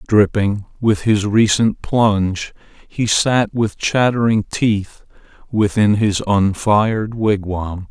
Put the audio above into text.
Dripping with his recent plunge, he sat with chattering teeth within his unfired wigwam.